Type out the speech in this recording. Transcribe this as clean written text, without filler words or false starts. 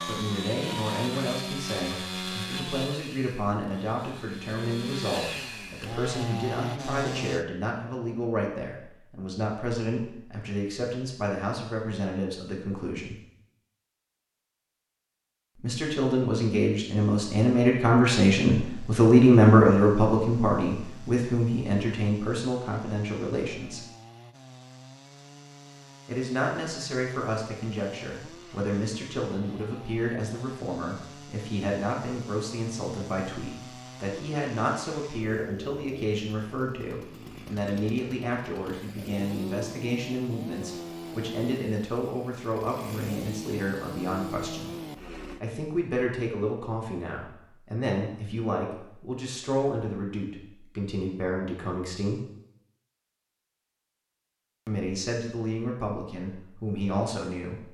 today, nor anyone else can say. The plan was agreed upon and adopted for determining the result that the person who did occupy the chair did not have a legal right there, and was not president after the acceptance by the House of Representatives of the conclusion. Mr. Tilden was engaged in a most animated conversation with a leading member of the Republican Party, with whom he entertained personal confidential relations. It is not necessary for us to conjecture whether Mr. Tilden would have appeared as the reformer if he had not been grossly insulted by Tweed, that he had not so appeared until the occasion referred to, and that immediately afterward he began the investigation and movements which ended in the total overthrow of Ring and its leader are beyond question. I think we'd better take a little coffee now, and then, if you like, we'll just stroll into the Redoute, continued Baron de Koningstein. The committee said to the leading Republican, whom he also knew,